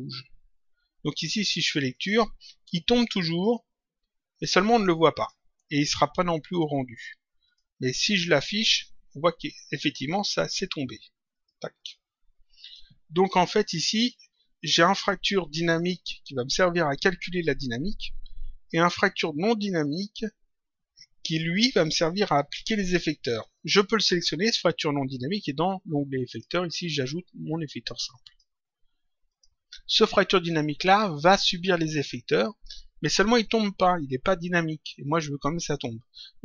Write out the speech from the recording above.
rouge. Donc ici, si je fais lecture, il tombe toujours, et seulement on ne le voit pas. Et il ne sera pas non plus au rendu. Mais si je l'affiche, on voit qu'effectivement, ça s'est tombé. Tac. Donc en fait, ici, j'ai un fracture dynamique qui va me servir à calculer la dynamique, et un fracture non dynamique qui, lui, va me servir à appliquer les effecteurs. Je peux le sélectionner, ce fracture non dynamique, et dans l'onglet effecteurs, ici, j'ajoute mon effecteur simple. Ce fracture dynamique-là va subir les effecteurs, mais seulement il tombe pas, il n'est pas dynamique, et moi je veux quand même que ça tombe.